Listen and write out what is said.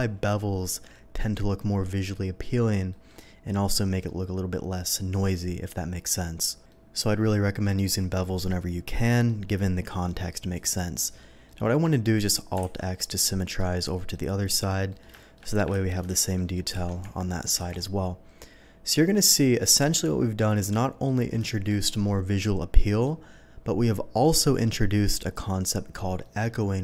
Bevels tend to look more visually appealing and also make it look a little bit less noisy, if that makes sense. So I'd really recommend using bevels whenever you can, given the context makes sense. Now what I want to do is just Alt-X to symmetrize over to the other side, so that way we have the same detail on that side as well. So you're going to see essentially what we've done is not only introduced more visual appeal, but we have also introduced a concept called echoing,